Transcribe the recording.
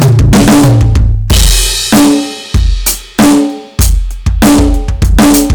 (no speech)